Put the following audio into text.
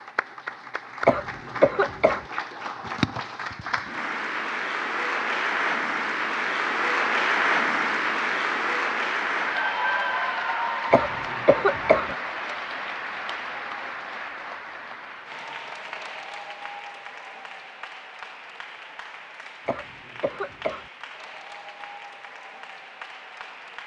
(no speech)